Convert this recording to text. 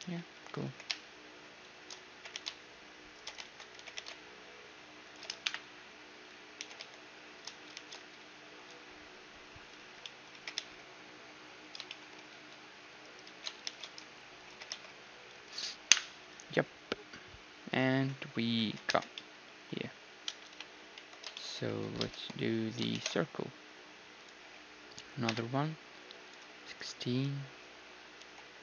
Yeah, cool. Yep, and we got here. So let's do the circle. Another one. 16.